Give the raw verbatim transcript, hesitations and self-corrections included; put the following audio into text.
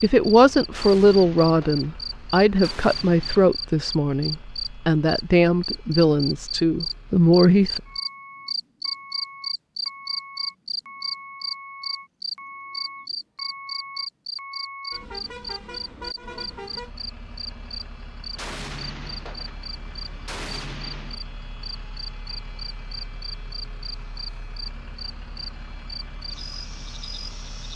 If it wasn't for little Rawdon, I'd have cut my throat this morning, and that damned villain's too. The more he th-